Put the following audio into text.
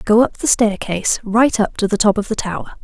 Go up the staircase, right up to the top of the tower.